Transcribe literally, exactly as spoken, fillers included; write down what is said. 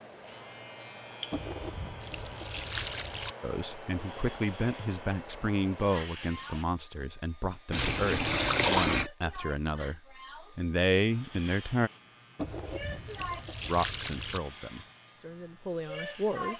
And he quickly bent his back-springing bow against the monsters and brought them to earth, one after another. And they, in their turn, rocks and hurled them. During the Napoleonic Wars,